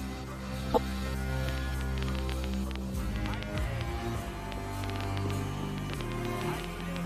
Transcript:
(no speech)